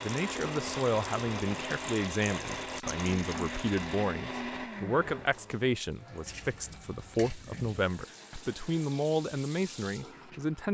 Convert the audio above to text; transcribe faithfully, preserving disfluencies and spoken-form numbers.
The nature of the soil having been carefully examined, by means of repeated borings, the work of excavation was fixed for the fourth of November. Between the mould and the masonry was intended